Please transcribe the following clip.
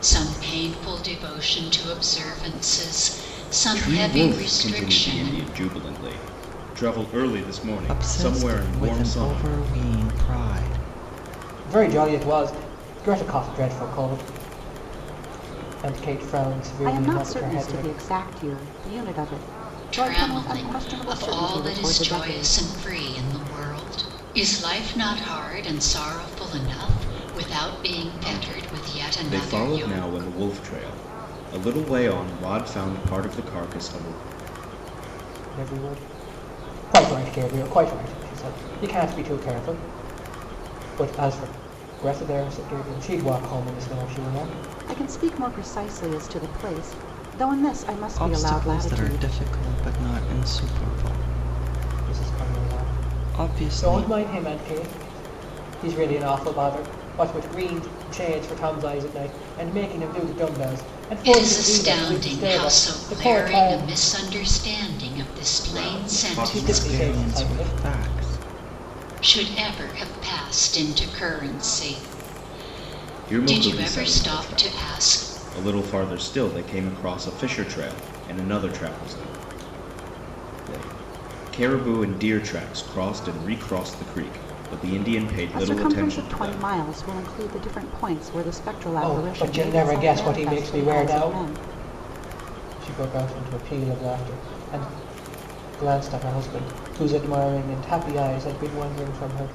some painful devotion to observances, some heavy restriction. Continued jubilantly. Traveled early this morning, somewhere in warm sun. With an overween pride. Very jolly it was. Greta coughed dreadful cold. And Kate frowned severely. I am not certain as to the exact year, the unit of it. Traveling, of all that is joyous and free in the world. Is life not hard and sorrowful enough without being fettered with yet another yoke? They followed now in the wolf trail. A little way on, Rod found part of the carcass of a... Everyone. Quite right, Gabriel, quite right, she said. You can't be too careful. But as for Greta there, said Gabriel, she'd walk home in the snow if she were not. I can speak more precisely as to the place, though in this I must be allowed latitude. Obstacles that are difficult but not insuperable. This is coming along. Obviously. Don't mind him, Aunt Kate. He's really an awful bother. What with green shades for Tom's eyes at night, and making him do the dumbbells. It is astounding how so glaring a misunderstanding of this plain sentence should ever have passed into currency. Did you ever stop to ask? A little farther still, they came across a fisher trail, and another trap was there. Caribou and deer tracks crossed and recrossed the creek, but the Indian paid little attention to them. 20 miles will include the different points where the spectral apparition... Oh, but you'll never guess what he makes me wear now. She broke out into a peal of laughter, and glanced at her husband, whose admiring and happy eyes had been wandering from her